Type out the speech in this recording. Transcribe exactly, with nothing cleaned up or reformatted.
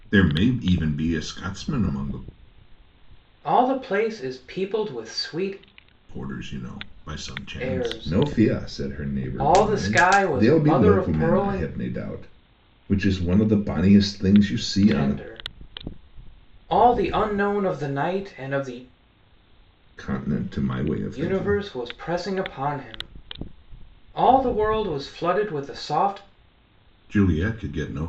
There may even be a Scotsman among them. All the place is peopled with sweet porters, you know, by some chance. Airs. No fear, said her neighbor. All the sky was They'll mother of pearl. I have no doubt, which is one of the bonniest things you see tender. on All the unknown of the night and of the continent, to my way of universe thinking. was pressing upon him. All the world was flooded with the soft... Juliet could get no